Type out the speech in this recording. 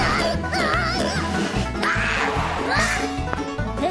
(no speech)